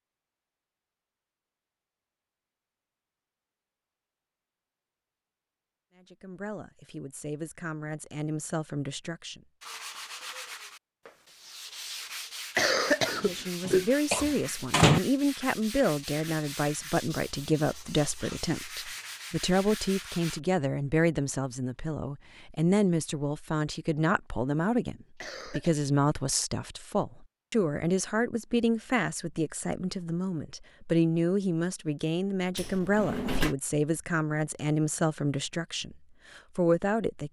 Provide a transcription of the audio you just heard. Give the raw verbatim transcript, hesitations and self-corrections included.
Magic umbrella if he would save his comrades and himself from destruction. The mission was a very serious one, and even Captain Bill dared not advise Button-Bright to give up the desperate attempt. The terrible teeth came together and buried themselves in the pillow, and then Mister Wolf found he could not pull them out again, because his mouth was stuffed full. Sure, and his heart was beating fast with the excitement of the moment, but he knew he must regain the magic umbrella if he would save his comrades and himself from destruction, for without it they